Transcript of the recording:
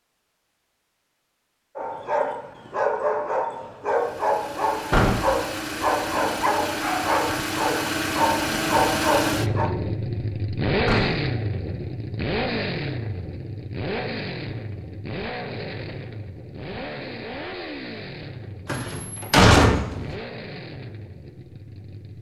(no speech)